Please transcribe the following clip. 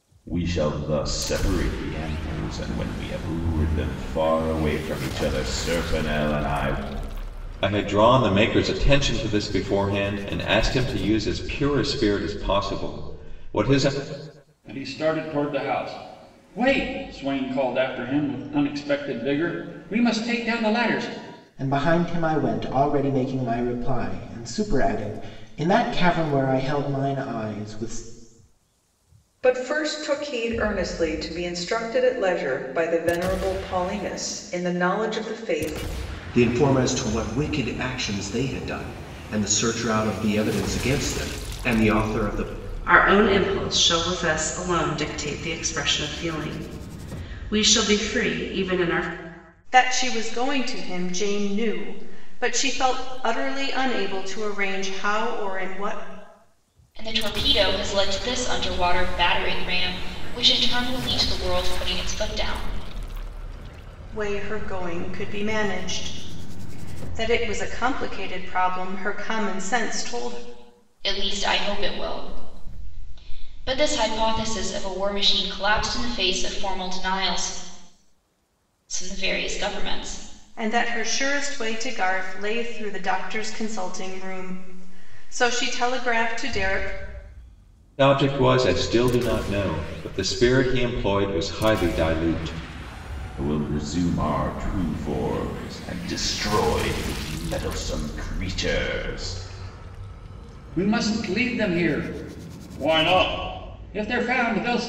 We shall thus separate the animals, and when we have lured them far away from each other, Serponel and I had drawn the Maker's attention to this beforehand, and asked him to use as pure a spirit as possible. And he started toward the house. "Wait!" Swain called after him with unexpected vigor. "We must take down the ladders." And behind him I went, already making my reply, and superadding, "In that cavern where I held mine eyes with..." But first took heed earnestly to be instructed at leisure by the venerable Paulinus in the knowledge of the faith, the informer as to what wicked actions they had done, and the searcher out of the evidence against them, and the author of the... Our own impulse shall with us alone dictate the expression of feeling. We shall be free, even in our... That she was going to him, Jane knew, but she felt utterly unable to arrange how or in what... And the torpedo has led to this underwater battering ram, which in turn will lead to the world putting its foot down. Way her going could be managed. That it was a complicated problem, her common sense told her. At least I hope it will. But this hypothesis of a war machine collapsed in the face of formal denials from the various governments. And that her surest way to Garth lay through the doctor's consulting room. So she telegraphed to Derek. The object was, I still do not know, but the spirit he employed was highly dilute. We'll resume our true forms and destroy these meddlesome creatures. We mustn't leave them here. Why not? If they're found, they'll